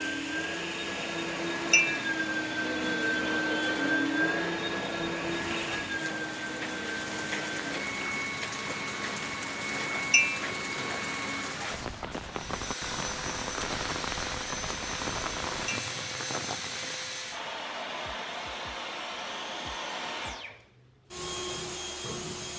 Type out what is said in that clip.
(no speech)